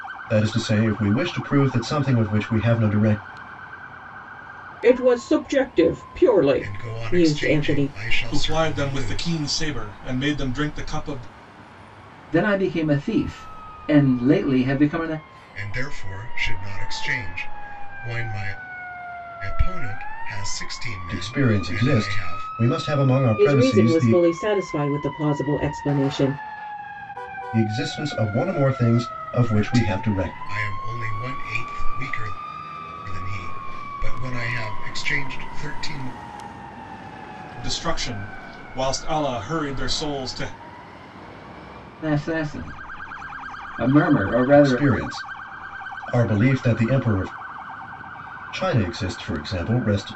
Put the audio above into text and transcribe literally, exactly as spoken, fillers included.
That is to say, if we wish to prove that something of which we have no direct... It was subjective, purely, mused Anthony. Who plied them with the keen saber, and made them drink the cup of... Then I became a thief, and lately have become an... And therefore should not exchange. When my opponent has sixteen men... Experience exists. We must have among our His premises reason was the... fully satisfied with the plausible explanation. The existence of one or more things of which we have direct... I am only one-eighth weaker than he, but when I have exchanged thirteen... Destruction, whilst Allah hurried their souls to... An assassin. A murmur, or rather... Experience. Our belief that the Emperor of China exists, for example, rests...